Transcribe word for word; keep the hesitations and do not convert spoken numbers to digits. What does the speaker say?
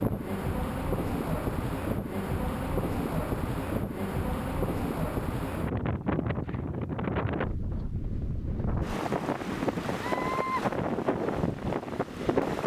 (no speech)